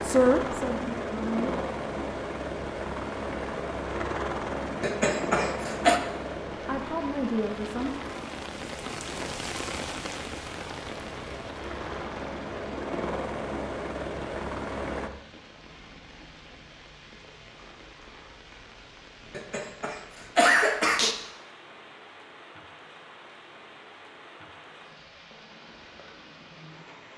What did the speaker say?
Sir? I thought maybe it was something.